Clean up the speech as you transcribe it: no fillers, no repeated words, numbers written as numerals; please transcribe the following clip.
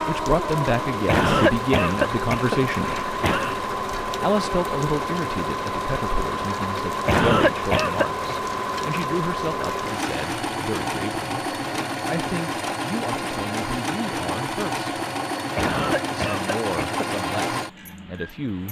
which brought them back again to the beginning of the conversation. Alice felt a little irritated at the caterpillars making such very short remarks, and she drew herself up and said, very gravely, "I think you ought to tell me who you are first." Some more, some less, and a few